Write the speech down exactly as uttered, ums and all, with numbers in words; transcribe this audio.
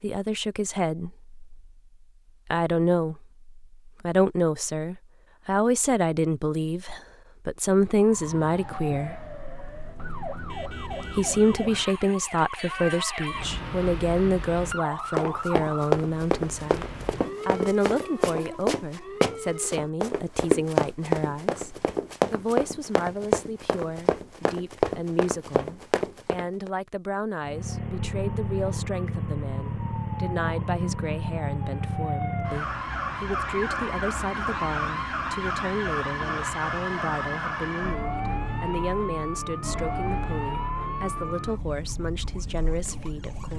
The other shook his head. I don't know. I don't know, sir. I always said I didn't believe, but some things is mighty queer. He seemed to be shaping his thought for further speech, when again the girl's laugh rang clear along the mountainside. I've been a-looking for you over, said Sammy, a teasing light in her eyes. The voice was marvelously pure, deep, and musical, and, like the brown eyes, betrayed the real strength of the man, denied by his gray hair and bent form. He withdrew to the other side of the barn, to return later when the saddle and bridle had been removed, and the young man stood stroking the pony, as the little horse munched his generous feed of corn.